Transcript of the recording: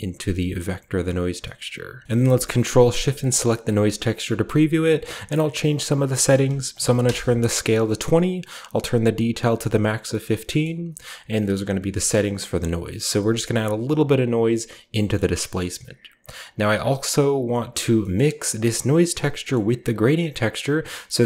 into the vector of the noise texture. And then let's Control Shift and select the noise texture to preview it, and I'll change some of the settings. So I'm going to turn the scale to 20, I'll turn the detail to the max of 15, and those are going to be the settings for the noise. So we're just going to add a little bit of noise into the displacement. Now I also want to mix this noise texture with the gradient texture so